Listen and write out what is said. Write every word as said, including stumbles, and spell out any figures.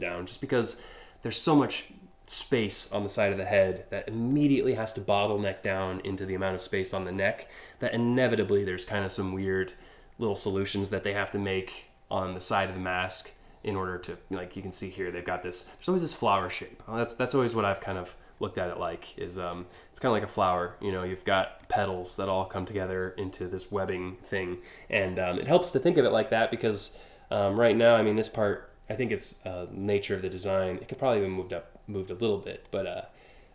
down, just because there's so much space on the side of the head that immediately has to bottleneck down into the amount of space on the neck, that inevitably there's kind of some weird little solutions that they have to make on the side of the mask in order to, like you can see here, they've got this, there's always this flower shape. Well, that's that's always what I've kind of looked at it like, is um, it's kind of like a flower. You know, you've got petals that all come together into this webbing thing. And um, it helps to think of it like that because um, right now, I mean, this part, I think it's uh, nature of the design. It could probably be moved up, moved a little bit, but uh,